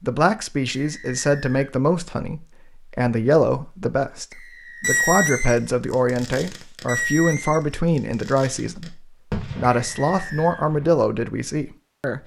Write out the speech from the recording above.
The black species is said to make the most honey, and the yellow the best. The quadrupeds of the Oriente are few and far between in the dry season. Not a sloth nor armadillo did we see.